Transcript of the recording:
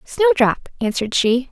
"Snowdrop," answered she.